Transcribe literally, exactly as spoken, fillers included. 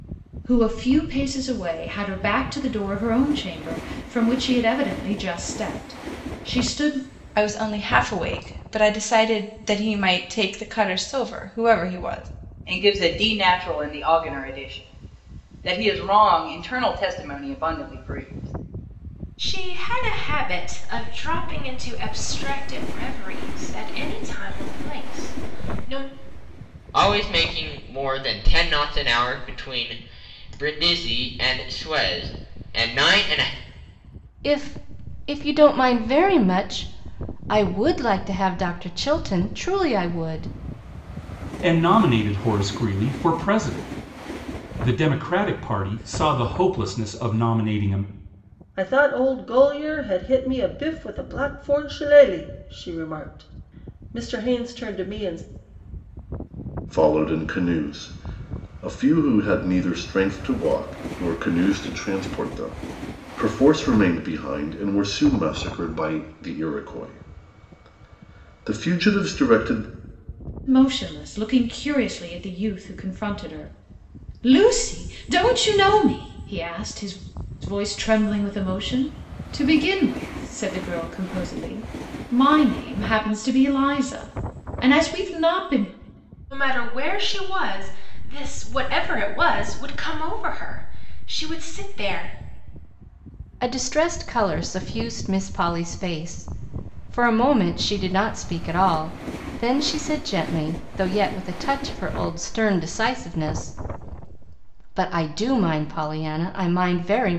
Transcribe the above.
who a few paces away had her back to the door of her own chamber, from which she had evidently just stepped. She stood... I was only half awake, but I decided that he might take the cutter silver, whoever he was. And gives a D natural in the Augener edition. That he is wrong, internal testimony abundantly proves. She had a habit of dropping into abstracted reveries at any time or place. No. Always making more than ten knots an hour between Brindisi and Suez, and nine and a... If, if you don't mind very much, I would like to have Doctor Chilton, truly I would. And nominated Horace Greeley for president. The Democratic Party saw the hopelessness of nominating him. I thought old Gollier had hit me a biff with a blackthorn shillelagh, she remarked. Mister Haynes turned to me and... followed in canoes. A few who had neither strength to walk nor canoes to transport them, perforce remained behind and were soon massacred by the Iroquois. The fugitives directed... motionless, looking curiously at the youth who confronted her. "Lucy, don't you know me?" he asked, his voice trembling with emotion. "To begin with," said the girl composedly, "my name happens to be Eliza, and as we've not been..." No matter where she was, this, whatever it was, would come over her. She would sit there. A distressed color suffused Miss Polly's face. For a moment she did not speak at all. Then she said gently, though yet with a touch of her old stern decisiveness, "But I do mind, Pollyanna. I mind very